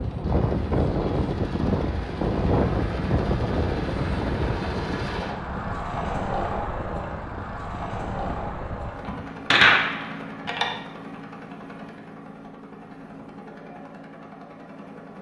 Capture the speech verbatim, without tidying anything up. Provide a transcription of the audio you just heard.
(no speech)